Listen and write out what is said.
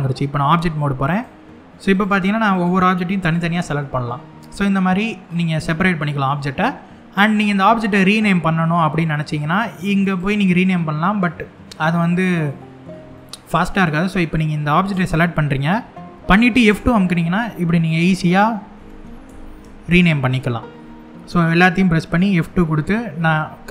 வந்துருச்சு. இப்போ நான் ஆப்ஜெக்ட் மோடு போகிறேன். ஸோ இப்போ பார்த்தீங்கன்னா நான் ஒவ்வொரு ஆப்ஜெக்ட்டையும் தனித்தனியாக செலக்ட் பண்ணலாம். ஸோ இந்த மாதிரி நீங்கள் செப்பரேட் பண்ணிக்கலாம் ஆப்ஜெக்டை. அண்ட் நீங்கள் இந்த ஆப்ஜெக்டை ரீநேம் பண்ணணும் அப்படின்னு நினச்சிங்கன்னா இங்கே போய் நீங்கள் ரீநேம் பண்ணலாம். பட் அது வந்து ஃபாஸ்ட்டாக இருக்காது. ஸோ இப்போ நீங்கள் இந்த ஆப்ஜெக்டை செலக்ட் பண்ணுறீங்க, பண்ணிவிட்டு F2 அமுக்குனீங்கன்னா இப்படி நீங்கள் ஈஸியாக ரீநேம் பண்ணிக்கலாம். ஸோ எல்லாத்தையும் ப்ரெஸ் பண்ணி F2 கொடுத்து நான்